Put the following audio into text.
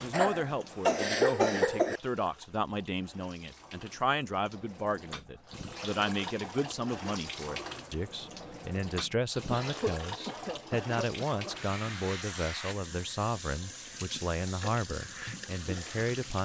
There's no other help for it than to go home and take the third ox without my dame's knowing it, and to try and drive a good bargain with it, so that I may get a good sum of money for it. Jix, and in distress upon the coast, had not at once gone on board the vessel of their sovereign which lay in the harbour, and been carried upon